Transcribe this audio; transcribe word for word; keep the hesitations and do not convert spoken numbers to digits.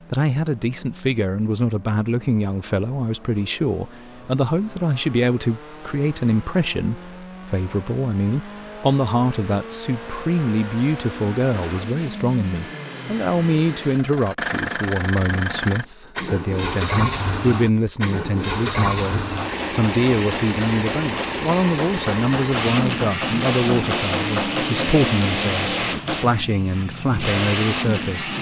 That I had a decent figure and was not a bad-looking young fellow I was pretty sure, and the hope that I should be able to create an impression, favourable, I mean, on the heart of that supremely beautiful girl was very strong in me. "Allow me to interrupt you for one moment, Smith," said the old gentleman, who had been listening attentively to my words. Some deer were feeding near the bank, while on the water numbers of wild duck and other waterfowl were disporting themselves, splashing and flapping over the surface.